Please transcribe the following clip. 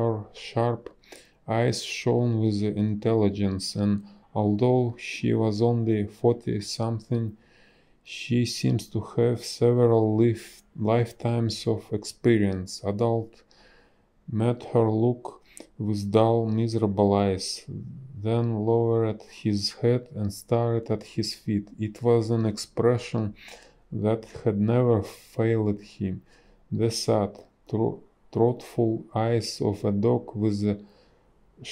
Her sharp eyes shone with intelligence, and although she was only 40-something, she seems to have several lifetimes of experience. Adult met her look with dull, miserable eyes, then lowered his head and stared at his feet. It was an expression that had never failed him. The sad, truthful eyes of a dog with a